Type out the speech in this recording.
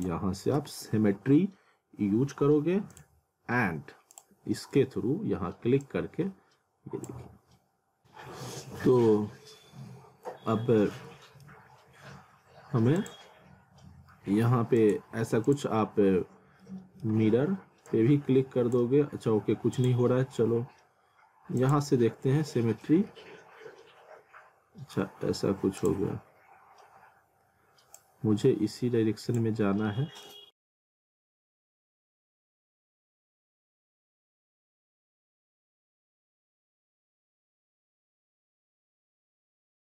यहां से आप सिमेट्री यूज करोगे एंड इसके थ्रू यहां क्लिक करके ये देखिए। तो अब हमें यहाँ पे ऐसा कुछ आप मिरर पे भी क्लिक कर दोगे। अच्छा ओके, कुछ नहीं हो रहा है। चलो यहाँ से देखते हैं सिमेट्री। अच्छा ऐसा कुछ हो गया, मुझे इसी डायरेक्शन में जाना है।